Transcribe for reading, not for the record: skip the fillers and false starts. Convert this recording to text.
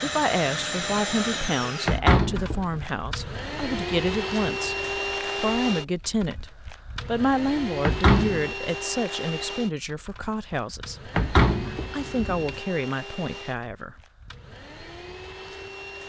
If I asked for £500 to add to the farmhouse, I would get it at once, for I am a good tenant. But my landlord leered at such an expenditure for cothouses. I think I will carry my point, however.